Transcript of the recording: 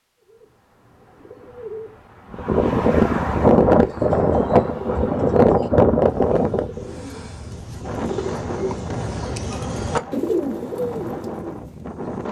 (no speech)